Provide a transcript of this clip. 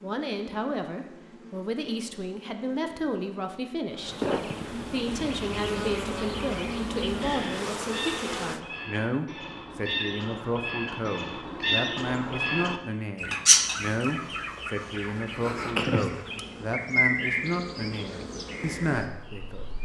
One end, however, over the east wing, had been left only roughly finished, the intention having been to convert it into a ballroom of some picture. No, said he in a thoughtful tone. That man is not the knave. No, said he in a thoughtful tone. That man is not the knave. He's mad, they thought.